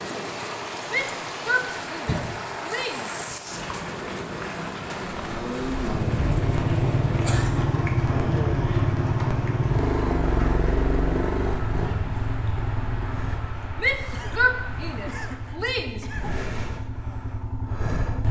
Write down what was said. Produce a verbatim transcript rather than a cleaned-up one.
Mister Enos, please.